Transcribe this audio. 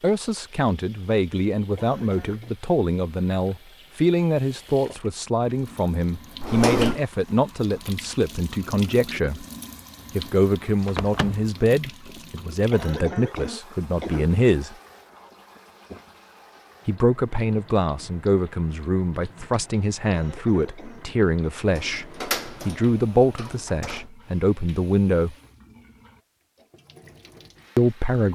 Ursus counted vaguely and without motive the tolling of the knell. Feeling that his thoughts were sliding from him, he made an effort not to let them slip into conjecture. If Govicum was not in his bed, it was evident that Nicholas could not be in his. He broke a pane of glass in Govicum's room by thrusting his hand through it, tearing the flesh. He drew the bolt of the sash and opened the window. Paragraph